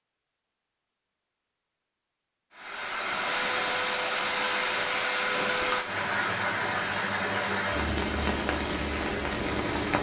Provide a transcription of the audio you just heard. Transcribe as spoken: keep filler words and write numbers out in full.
(no speech)